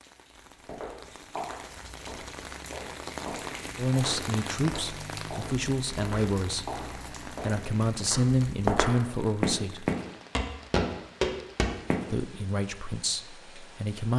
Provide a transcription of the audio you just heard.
Foreigners need troops, officials and labourers, and are commanded to send them in return for a receipt. The enraged prince, and he commands